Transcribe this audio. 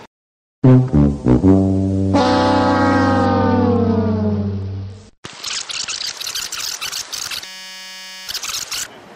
(no speech)